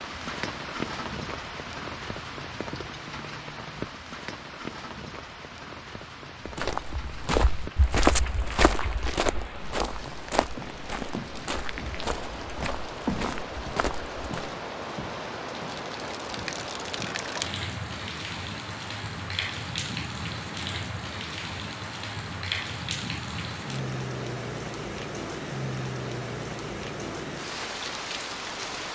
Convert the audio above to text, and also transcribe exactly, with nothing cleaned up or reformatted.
(no speech)